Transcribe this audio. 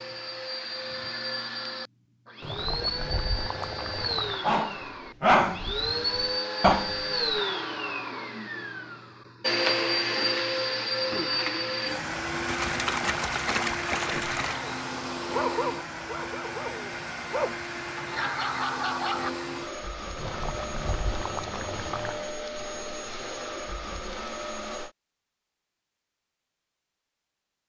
(no speech)